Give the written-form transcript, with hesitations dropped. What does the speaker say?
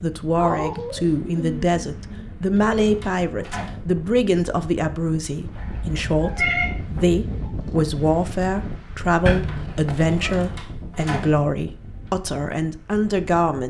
the Tuareg too in the desert, the Malay pirate, the brigand of the Abruzzi. In short, there was warfare, travel, adventure, and glory. Water and undergarments